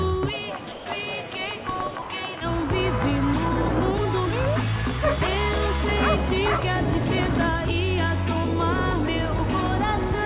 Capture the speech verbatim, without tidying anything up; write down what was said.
(no speech)